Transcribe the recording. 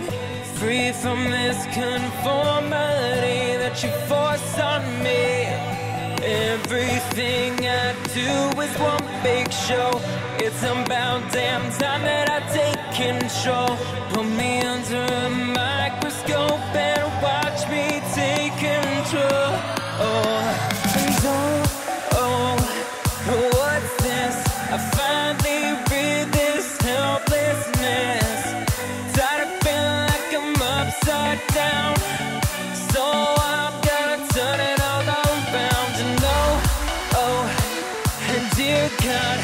Free from this conformity that you force on me. Everything I do is one big show. It's about damn time that I take control. Put me under a microscope and watch me take control. What's this? I finally read this helplessness. Tired of feeling like I'm upside down, so I'm gonna turn it all around. And dear God,